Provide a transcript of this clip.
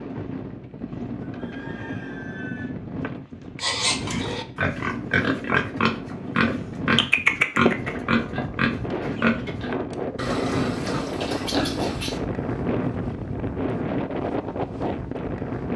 (no speech)